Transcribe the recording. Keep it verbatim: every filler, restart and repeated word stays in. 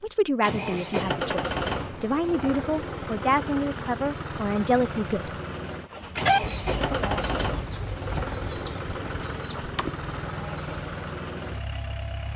Which would you rather be if you had the choice? Divinely beautiful, or dazzlingly clever, or angelically good?